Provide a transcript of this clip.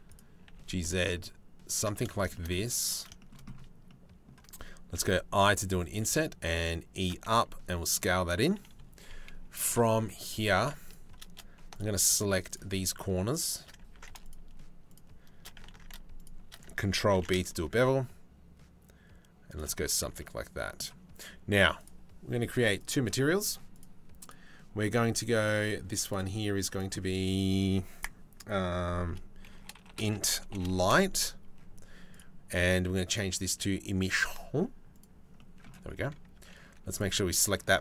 GZ, something like this. Let's go I to do an inset and E up, and we'll scale that in. From here, I'm going to select these corners. Control B to do a bevel. And let's go something like that. Now, we're going to create two materials. We're going to go, this one here is going to be int light. And we're going to change this to emission. There we go. Let's make sure we select that